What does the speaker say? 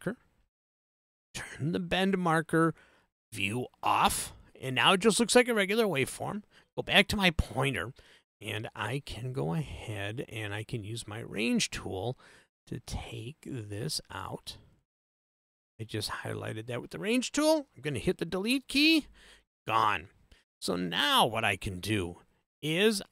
marker, turn the bend marker view off, and now it just looks like a regular waveform. Go back to my pointer, and I can go ahead and I can use my range tool to take this out. I just highlighted that with the range tool. I'm going to hit the delete key. Gone. So now what I can do is